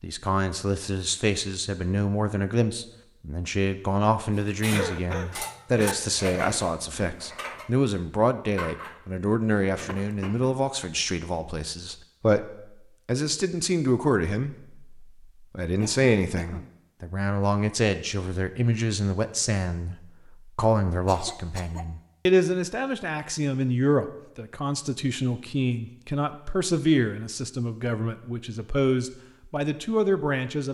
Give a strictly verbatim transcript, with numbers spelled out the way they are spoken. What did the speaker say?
These kind solicitous faces had been no more than a glimpse, and then she had gone off into the dreams again. That is to say, I saw its effects. It was in broad daylight, on an ordinary afternoon, in the middle of Oxford Street, of all places. But, as this didn't seem to occur to him, I didn't say anything. They ran along its edge over their images in the wet sand, calling their lost companion. It is an established axiom in Europe that a constitutional king cannot persevere in a system of government which is opposed by the two other branches of